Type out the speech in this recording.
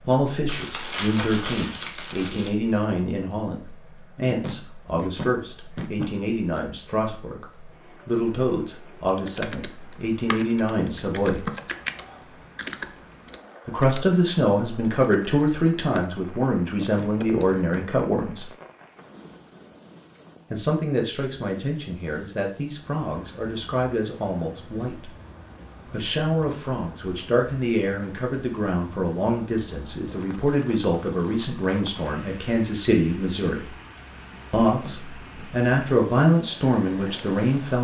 Hall of Fishes, June 13, 1889 in Holland. Ants, August 1st, 1889 Strasbourg. Little Toads, August 2nd, 1889 Savoy. The crust of the snow has been covered 2 or 3 times with worms resembling the ordinary cutworms. And something that strikes my attention here is that these frogs are described as almost white. A shower of frogs which darkened the air and covered the ground for a long distance is the reported result of a recent rainstorm at Kansas City, Missouri. Logs, and after a violent storm in which the rain fell